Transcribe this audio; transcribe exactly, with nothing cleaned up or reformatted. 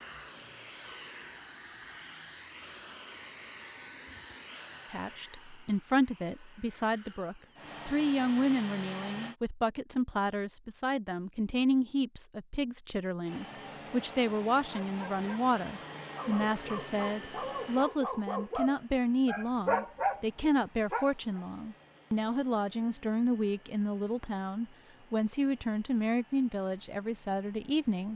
Hatched. In front of it, beside the brook, three young women were kneeling, with buckets and platters beside them containing heaps of pigs' chitterlings, which they were washing in the running water. The master said, "Loveless men cannot bear need long, they cannot bear fortune long." He now had lodgings during the week in the little town, whence he returned to Marygreen village every Saturday evening